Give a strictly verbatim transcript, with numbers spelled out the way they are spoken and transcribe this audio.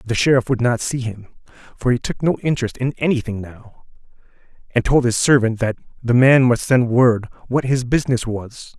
The sheriff would not see him, for he took no interest in anything now, and told his servant that the man must send word what his business was.